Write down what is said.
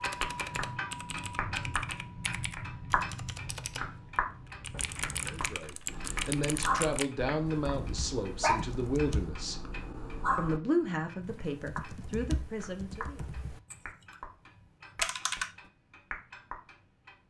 And then to travel down the mountain slopes into the wilderness. From the blue half of the paper, through the prism to the...